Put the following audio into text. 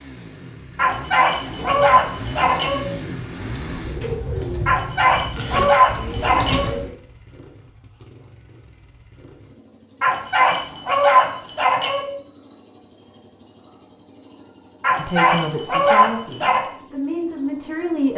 Taking of its society. The means of materially